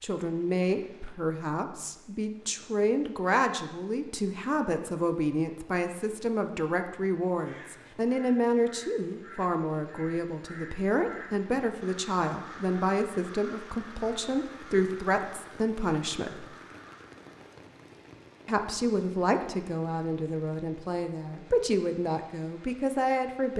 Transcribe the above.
Children may, perhaps, be trained gradually to habits of obedience by a system of direct rewards, and in a manner, too, far more agreeable to the parent and better for the child than by a system of compulsion through threats and punishment. Perhaps you would have liked to go out into the road and play there, but you would not go because I had forbidden